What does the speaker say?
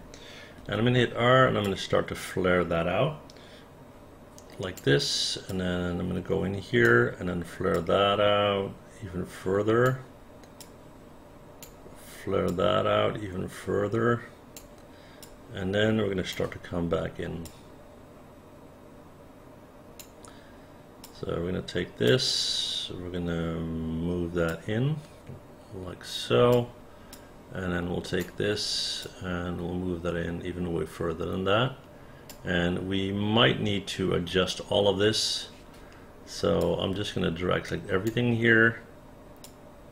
And I'm going to hit R and I'm going to start to flare that out like this, and then I'm going to go in here and then flare that out even further, flare that out even further, and then we're going to start to come back in. So we're going to take this, we're going to move that in like so, and then we'll take this and we'll move that in even way further than that. And we might need to adjust all of this, so I'm just going to drag select everything here,